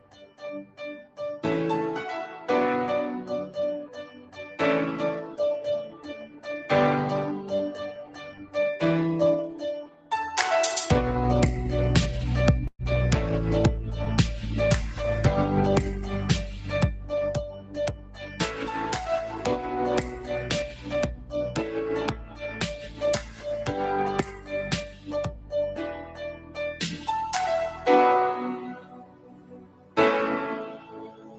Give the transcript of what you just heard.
(no speech)